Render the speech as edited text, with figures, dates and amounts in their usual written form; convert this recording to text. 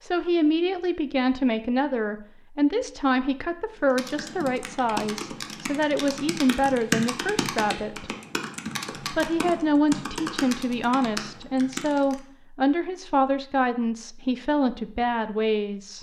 So he immediately began to make another, and this time he cut the fur just the right size, so that it was even better than the first rabbit. But he had no one to teach him to be honest, and so, under his father's guidance, he fell into bad ways.